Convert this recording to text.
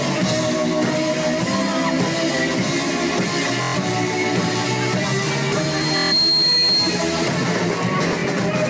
(no speech)